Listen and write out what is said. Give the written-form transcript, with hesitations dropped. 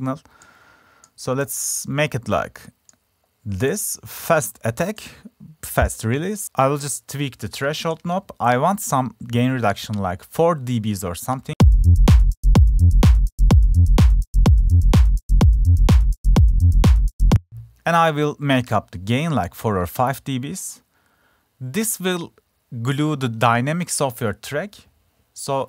signal. So let's make it like this: fast attack, fast release. I will just tweak the threshold knob. I want some gain reduction like 4 dBs or something. And I will make up the gain like 4 or 5 dBs. This will glue the dynamics of your track. So